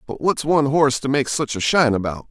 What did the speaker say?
But what's one horse to make such a shine about?